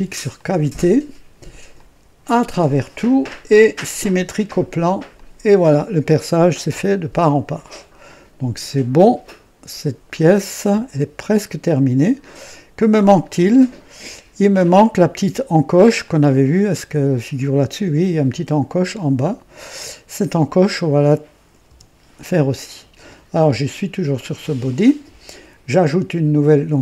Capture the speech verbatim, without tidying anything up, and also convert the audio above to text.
Clique sur cavité, à travers tout et symétrique au plan. Et voilà, le perçage s'est fait de part en part. Donc c'est bon, cette pièce elle est presque terminée. Que me manque-t-il? Il me manque la petite encoche qu'on avait vue. Est-ce qu'elle figure là-dessus? Oui, il y a une petite encoche en bas. Cette encoche, on va la faire aussi. Alors je suis toujours sur ce body. J'ajoute une nouvelle... Donc,